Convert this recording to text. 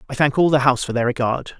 I thank all the house for their regard.